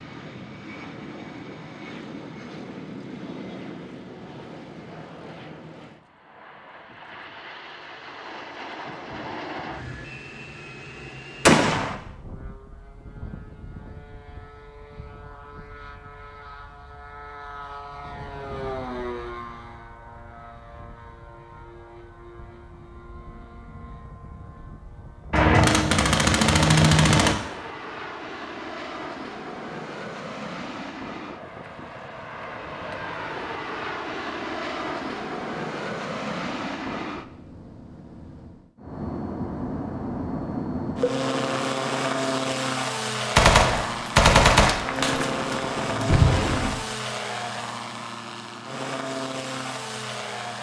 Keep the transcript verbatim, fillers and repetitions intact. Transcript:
(no speech)